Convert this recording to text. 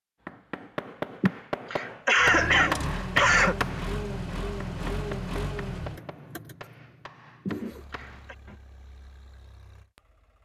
(no speech)